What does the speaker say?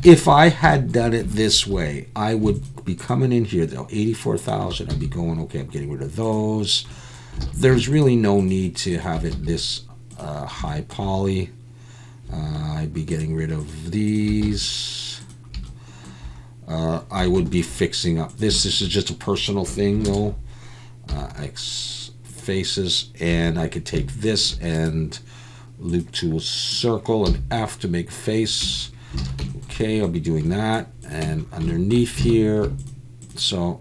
If I had done it this way, I would be coming in here, though, 84,000. I'd be going, okay, I'm getting rid of those. There's really no need to have it this high poly. I'd be getting rid of these. I would be fixing up this. This is just a personal thing, though. X faces, and I could take this and loop to a circle and F to make face. Okay, I'll be doing that, and underneath here, so